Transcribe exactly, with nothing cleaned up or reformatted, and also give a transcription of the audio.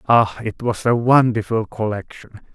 Ah, it was a wonderful collection.